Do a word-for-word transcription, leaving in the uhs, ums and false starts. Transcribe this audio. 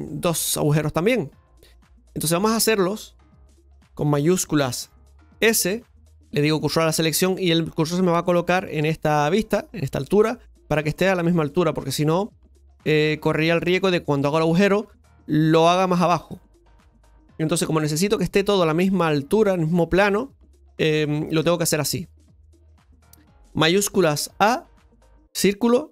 dos agujeros también. Entonces vamos a hacerlos con mayúsculas S. Le digo cursor a la selección y el cursor se me va a colocar en esta vista, en esta altura, para que esté a la misma altura, porque si no, eh, correría el riesgo de cuando hago el agujero, lo haga más abajo. Entonces, como necesito que esté todo a la misma altura, en el mismo plano, eh, lo tengo que hacer así. Mayúsculas A, círculo,